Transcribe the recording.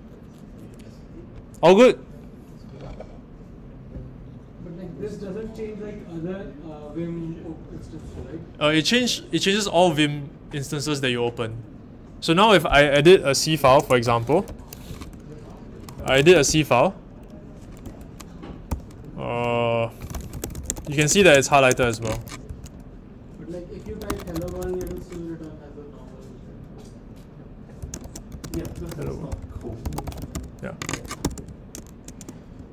All good. But like this doesn't change like other Vim instances, right? It changes all Vim instances that you open. So now if I edit a C file, for example, I edit a C file. You can see that it's highlighted as well. But like if you type hello one, it will still return as a normal. Yeah, that's not cool. Yeah.